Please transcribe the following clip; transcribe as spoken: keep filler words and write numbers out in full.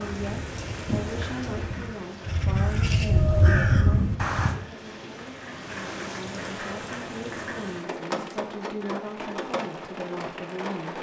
Yeah, I wish I might be wrong. For all we know, this might have a genetic mechanism that has exacerbated its warning signs, but we do not often call it to the light of the moon.